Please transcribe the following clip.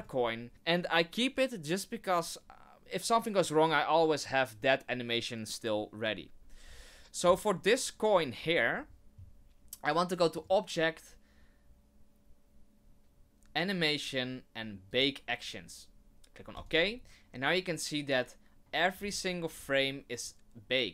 coin. And I keep it just because if something goes wrong, I always have that animation still ready. So for this coin here, I want to go to Object, Animation, and Bake Actions. Click on OK. And now you can see that every single frame is baked.